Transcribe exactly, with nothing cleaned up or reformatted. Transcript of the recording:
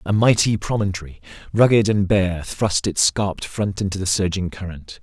A mighty promontory, rugged and bare, thrust its scarped front into the surging current.